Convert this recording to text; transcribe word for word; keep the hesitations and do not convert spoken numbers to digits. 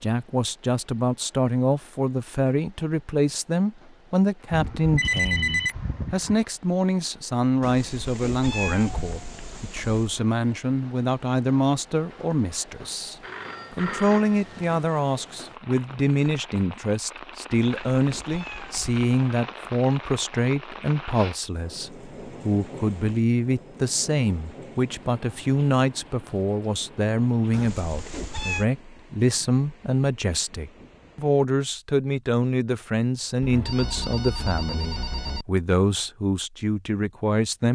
Jack was just about starting off for the ferry to replace them when the captain came. As next morning's sun rises over Llangorren Court, it shows a mansion without either master or mistress. Controlling it, the other asks, with diminished interest, still earnestly, seeing that form prostrate and pulseless, who could believe it the same, which but a few nights before was there moving about, erect, lissom, and majestic, of orders to admit only the friends and intimates of the family, with those whose duty requires them